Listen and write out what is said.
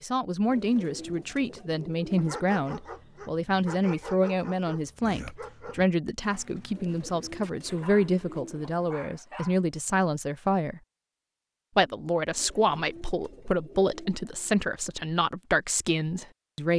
He saw it was more dangerous to retreat than to maintain his ground, while he found his enemy throwing out men on his flank, which rendered the task of keeping themselves covered so very difficult to the Delawares, as nearly to silence their fire. "By the Lord, a squaw might put a bullet into the center of such a knot of dark skins,"